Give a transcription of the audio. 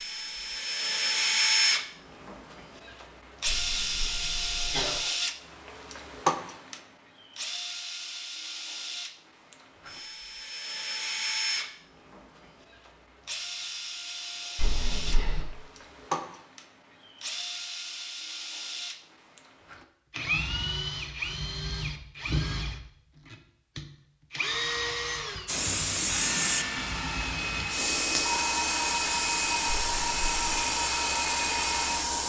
(no speech)